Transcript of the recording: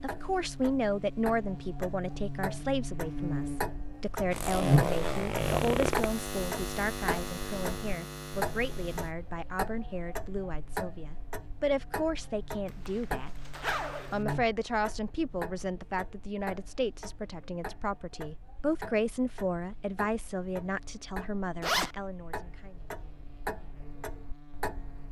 Of course we know that Northern people want to take our slaves away from us, declared Eleanor Mayhew, the oldest girl in school whose dark eyes and curling hair were greatly admired by auburn-haired, blue-eyed Sylvia. But of course they can't do that. I'm afraid the Charleston people resent the fact that the United States is protecting its property. Both Grace and Flora advised Sylvia not to tell her mother of Eleanor's unkindness.